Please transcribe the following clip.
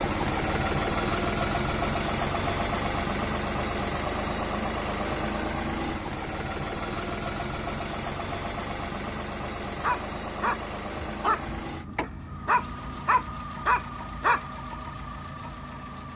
(no speech)